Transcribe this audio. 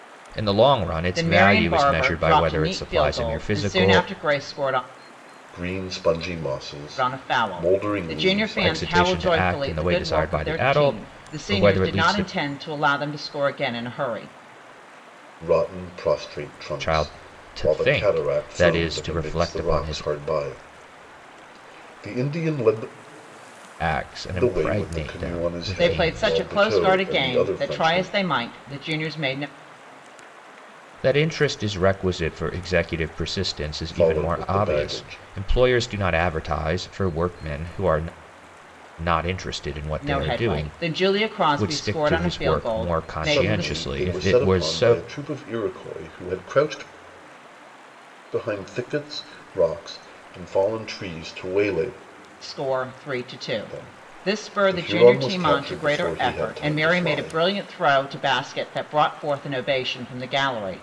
In the long run, its value is measured by whether it supplies a mere physical... Soon after Grace scored on green, spongy mosses, on a foul. Moldering the junior fans howled joyfully in the way desired by the adult, the seniors did not intend to allow them to score again in a hurry. Rotten, prostrate trunks. Child to think, that is, to reflect upon his hard by. The Indian led the acts and impregnate them. They played such a close-guarded game that, try as they might, the juniors made no... That interest is requisite for executive persistence is even more obvious. Employers do not advertise for workmen who are not interested in what they are doing, then Julia Crosby would stick to his work more conscientiously if it was so. A troop of Iroquois who had crouched behind thickets, rocks, and fallen trees to waylay. Score 3-2. This spurred the junior team on to greater effort, and Mary made a brilliant throw to basket that brought forth an ovation from the gallery.